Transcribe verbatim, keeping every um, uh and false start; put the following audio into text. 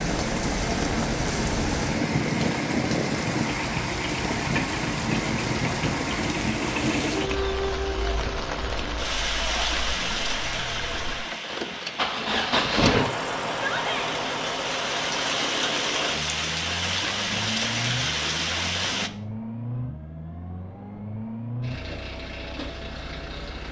(no speech)